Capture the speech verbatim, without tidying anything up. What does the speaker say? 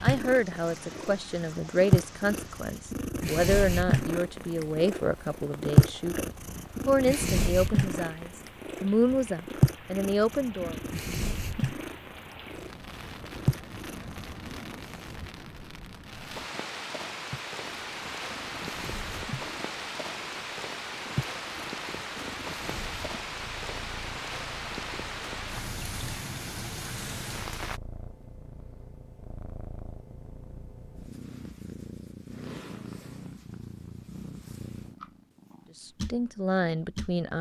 I heard how it's a question of the greatest consequence, whether or not you are to be away for a couple of days shooting. For an instant he opened his eyes. The moon was up, and in the open door... distinct line between